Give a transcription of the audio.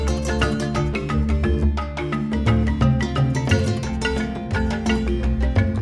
(no speech)